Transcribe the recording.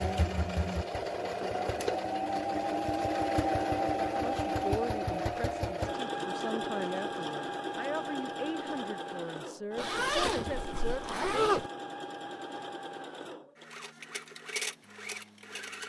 Sir.